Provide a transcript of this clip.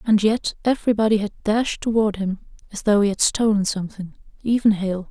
And yet everybody had dashed toward him, as though he had stolen something, even Hale.